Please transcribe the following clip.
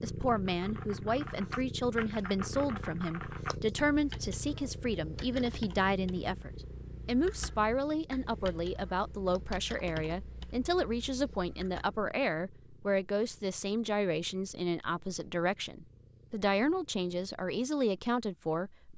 This poor man, whose wife and 3 children had been sold from him, determined to seek his freedom even if he died in the effort. It moves spirally and upwardly about the low-pressure area until it reaches a point in the upper air where it goes through the same gyrations in an opposite direction. The diurnal changes are easily accounted for